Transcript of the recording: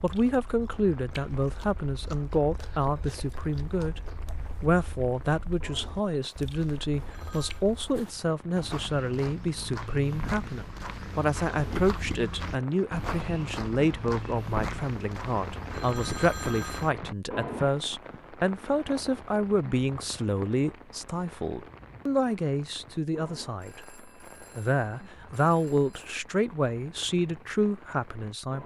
But we have concluded that both happiness and God are the supreme good. Wherefore, that which is highest divinity must also itself necessarily be supreme happiness. But as I approached it, a new apprehension laid hold of my trembling heart. I was dreadfully frightened at first, and felt as if I were being slowly stifled. Turn thy gaze to the other side. There thou wilt straightway see the true happiness I